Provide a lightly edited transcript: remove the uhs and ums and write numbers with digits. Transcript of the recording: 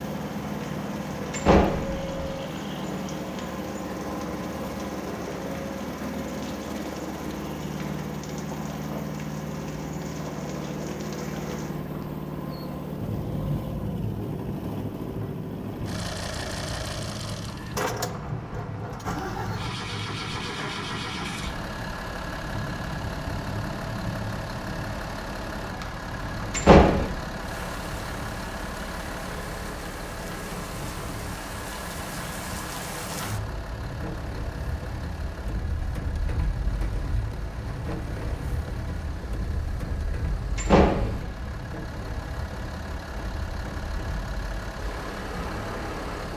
(no speech)